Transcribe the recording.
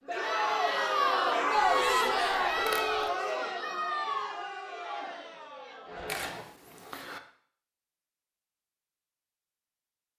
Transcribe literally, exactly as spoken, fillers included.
(no speech)